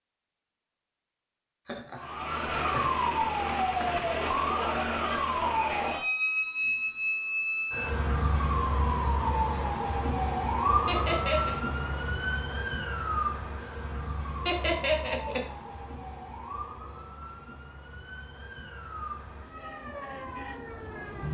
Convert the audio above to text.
(no speech)